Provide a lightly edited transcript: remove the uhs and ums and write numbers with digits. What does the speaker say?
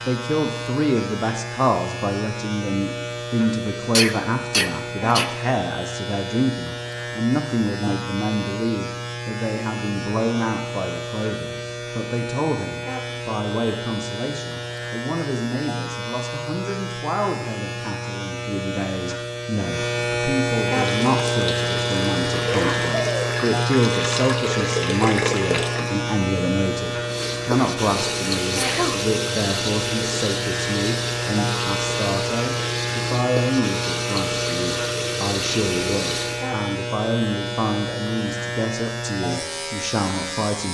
They killed 3 of the best cars by letting them into the Clover aftermath without care as to their drinking, and nothing would make the men believe that they had been blown out by the Clover. But they told him, by way of consolation, that one of his neighbours had lost 112 head of cattle in 3 days. No, people was not sort of this romantic conflict, for it feels that selfishness is mightier than any other motive. Cannot blasphemy, which therefore be sacred to me, and Astarte. If I only could flash you, I surely would, and if I only find a means to get up to you, you shall not frighten me.